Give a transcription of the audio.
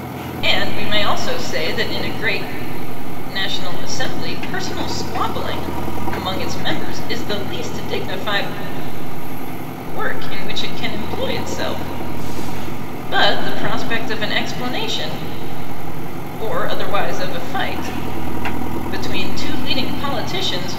And we may also say that in a great National Assembly, personal squabbling among its members is the least dignified work in which it can employ itself. But the prospect of an explanation, or otherwise of a fight, between two leading politicians